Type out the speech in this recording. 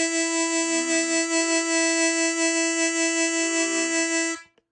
(no speech)